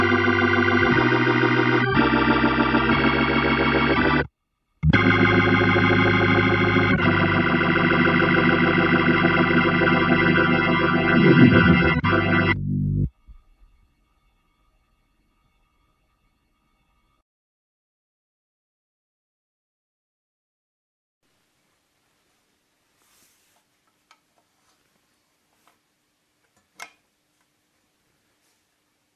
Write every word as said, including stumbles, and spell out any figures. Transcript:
(no speech)